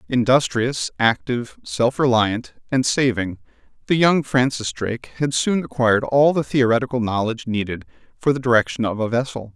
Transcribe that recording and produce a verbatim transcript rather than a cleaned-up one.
Industrious, active, self-reliant, and saving, the young Francis Drake had soon acquired all the theoretical knowledge needed for the direction of a vessel.